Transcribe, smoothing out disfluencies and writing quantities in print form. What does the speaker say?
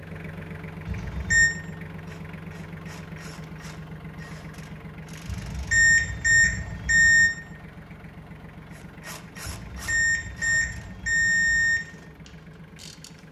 (no speech)